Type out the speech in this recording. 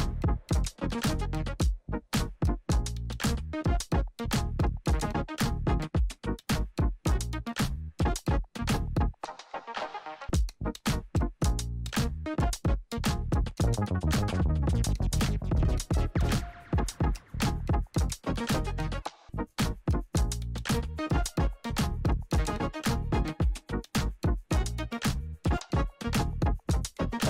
(no speech)